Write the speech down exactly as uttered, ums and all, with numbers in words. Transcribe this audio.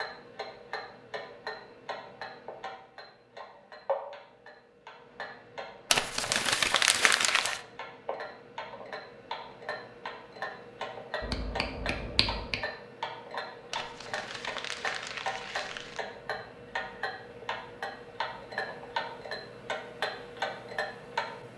(no speech)